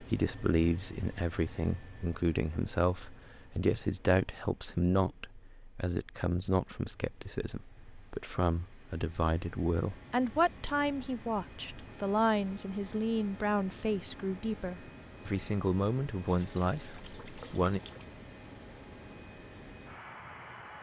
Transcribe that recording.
He disbelieves in everything, including himself, and yet his doubt helps him not, as it comes not from skepticism, but from a divided will. And what time he watched, the lines in his lean brown face grew deeper. Every single moment of one's life, one